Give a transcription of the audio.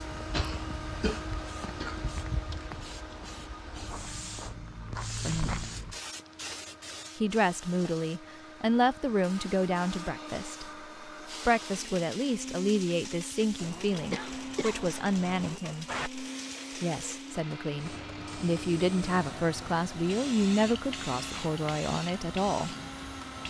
He dressed moodily and left the room to go down to breakfast. Breakfast would at least alleviate this sinking feeling, which was unmanning him. "Yes," said McLean, "and if you didn't have a first-class wheel, you never could cross the corduroy on it at all."